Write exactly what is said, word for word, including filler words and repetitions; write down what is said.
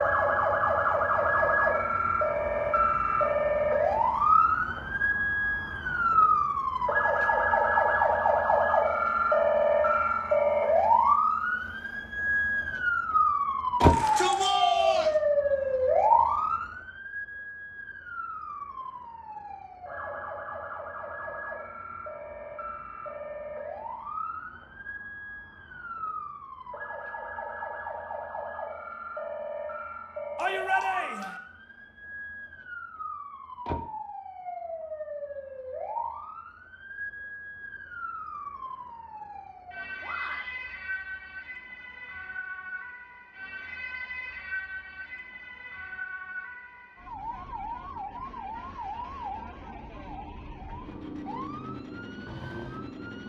Are you ready?